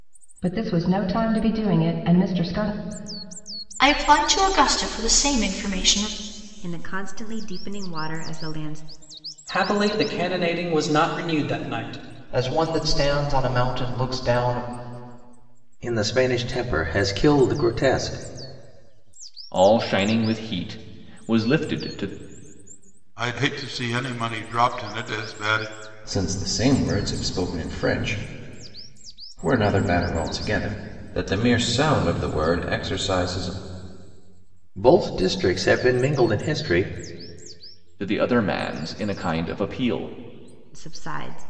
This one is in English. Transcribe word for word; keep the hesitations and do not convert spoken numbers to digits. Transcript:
But this was no time to be doing it, and Mister Skunk... I applied to Augusta for the same information. In the constantly deepening water as the land... Happily, the cannonading was not renewed that night. As one that stands on a mountain looks down... In the Spanish temper has killed the grotesque. All shining with heat, was lifted to... I'd hate to see any money dropped in it as bad... Since the same words if spoken in French were another matter altogether. That the mere sound of the word exercises... Both districts have been mingled in history... To the other man's in a kind of appeal. Subsides.